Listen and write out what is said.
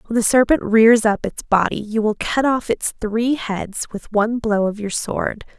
When the serpent rears up its body, you will cut off its 3 heads with one blow of your sword.